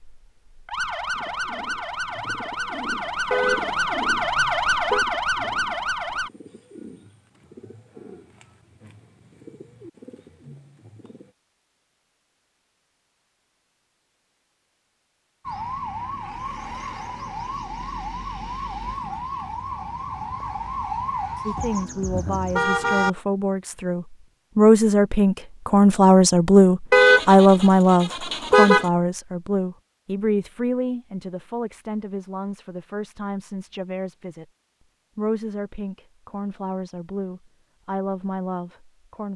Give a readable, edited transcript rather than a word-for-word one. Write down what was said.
The things we will buy as we stroll the faubourgs through. Roses are pink, cornflowers are blue. I love my love, cornflowers are blue. He breathed freely and to the full extent of his lungs for the first time since Javert's visit. Roses are pink, cornflowers are blue. I love my love, cornflowers.